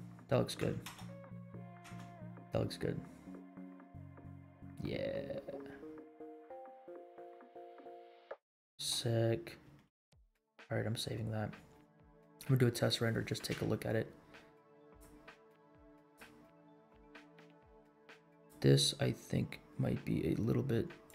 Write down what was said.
That looks good. That looks good. Yeah. Sick. Alright, I'm saving that. I'm gonna do a test render, just take a look at it. This, I think, might be a little bit